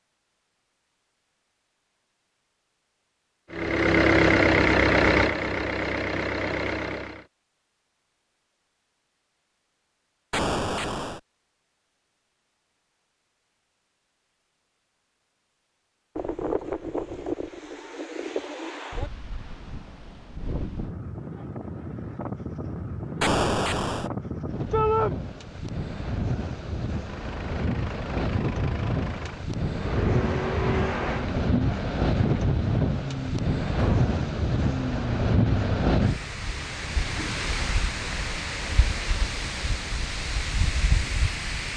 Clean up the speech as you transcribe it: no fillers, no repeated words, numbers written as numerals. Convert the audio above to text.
(no speech)